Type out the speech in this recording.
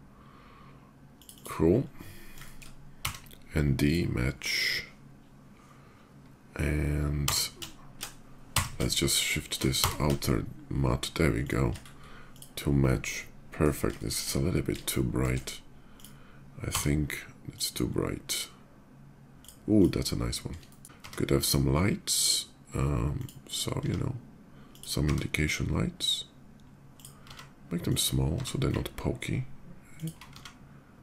Cool. ND match. And let's just shift this outer matte, there we go, to match. Perfect. This is a little bit too bright. I think it's too bright. Ooh, that's a nice one. Could have some lights. So, you know, some indication lights. Make them small so they're not pokey. Okay.